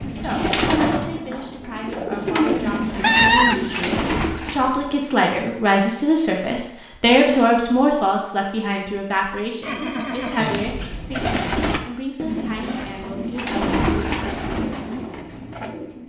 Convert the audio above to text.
So, after they finish depriving our Father John of his healing nutrients, chocolate gets lighter, rises to the surface. There absorbs more salts left behind through evaporation, gets heavier, sinks down, and brings those tiny animals new elements of life.